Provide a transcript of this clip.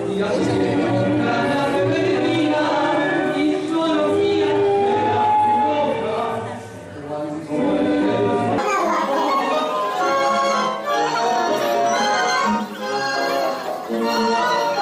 (no speech)